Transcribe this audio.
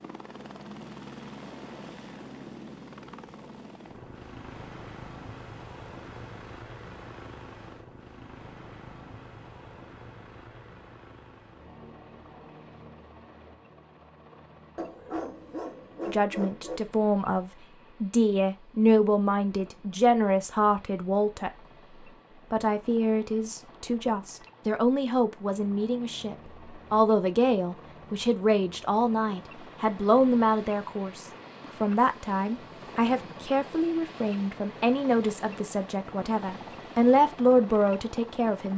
Judgment to form of dear, noble-minded, generous-hearted Walter. But I fear it is too just. Their only hope was in meeting a ship, although the gale, which had raged all night, had blown them out of their course. From that time I have carefully refrained from any notice of the subject whatever, and left Lord Borough to take care of himself.